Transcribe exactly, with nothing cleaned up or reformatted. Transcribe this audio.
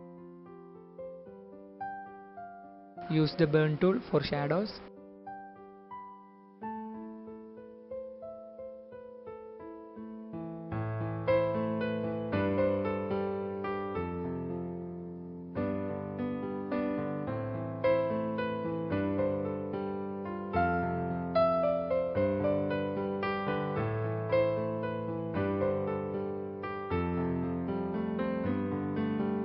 Use the burn tool for shadows.